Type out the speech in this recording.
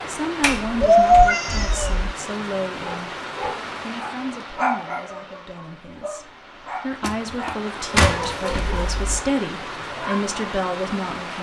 Somehow one does not like to have sunk so low in a friend's opinion as I have done in his. Her eyes were full of tears, but her voice was steady, and Mr. Bell was not looking